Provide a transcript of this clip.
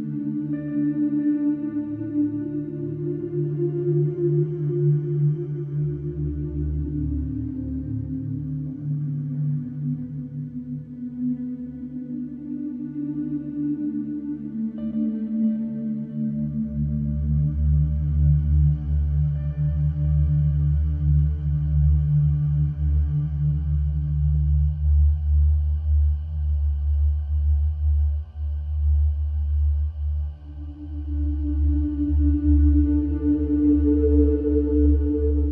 (no speech)